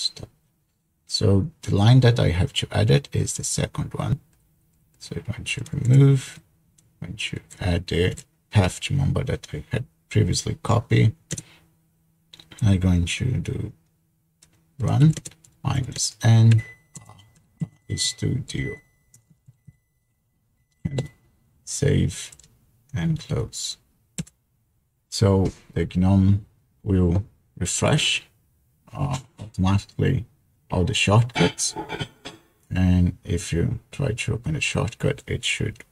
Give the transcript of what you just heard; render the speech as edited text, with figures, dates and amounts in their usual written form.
stop. So the line that I have to edit is the second one. So I'm going to remove, I'm going to add the path to Mumba that I had previously copied. I'm going to do run -n studio and save and close. So the GNOME will refresh automatically all the shortcuts, and if you try to open a shortcut, it should